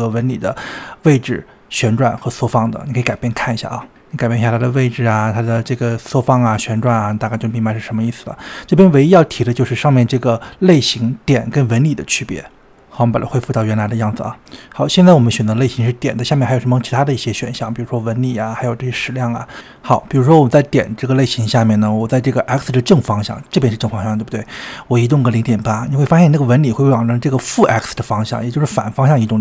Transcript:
纹理的位置旋转和缩放的，你可以改变看一下啊。你改变一下它的位置啊，它的这个缩放啊、旋转啊，大概就明白是什么意思了。这边唯一要提的就是上面这个类型点跟纹理的区别。好，我们把它恢复到原来的样子啊。好，现在我们选的类型是点的，下面还有什么其他的一些选项，比如说纹理啊，还有这些矢量啊。好，比如说我在点这个类型下面呢，我在这个 X 的正方向，这边是正方向，对不对？我移动个 0.8， 你会发现那个纹理会往这个负 X 的方向，也就是反方向移动。